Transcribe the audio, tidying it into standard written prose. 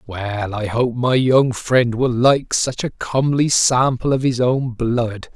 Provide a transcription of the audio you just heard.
Well, I hope my young friend will like such a comely sample of his own blood.